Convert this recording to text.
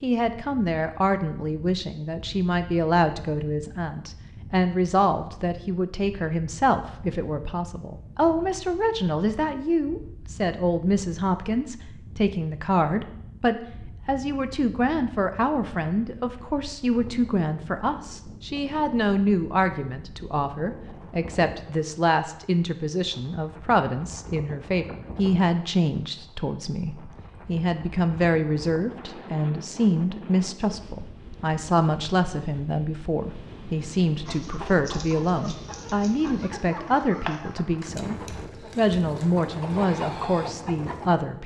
He had come there ardently wishing that she might be allowed to go to his aunt, and resolved that he would take her himself if it were possible. "Oh, Mr. Reginald, is that you?" said old Mrs. Hopkins, taking the card. "But as you were too grand for our friend, of course you were too grand for us." She had no new argument to offer, except this last interposition of Providence in her favor. He had changed towards me. He had become very reserved and seemed mistrustful. I saw much less of him than before. He seemed to prefer to be alone. I needn't expect other people to be so. Reginald Morton was, of course, the other